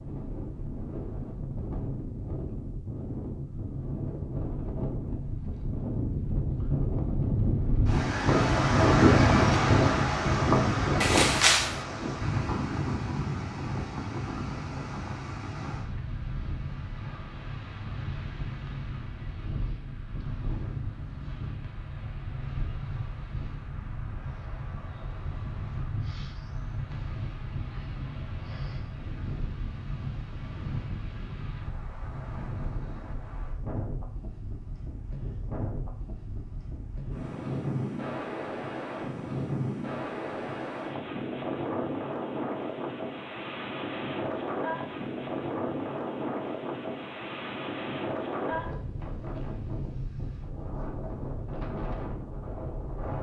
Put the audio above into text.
(no speech)